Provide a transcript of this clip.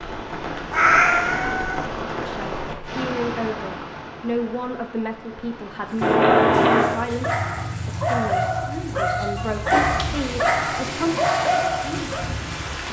Shouted, peering over. No one of the metal people had moved. Silence. The stillness was unbroken. He had come.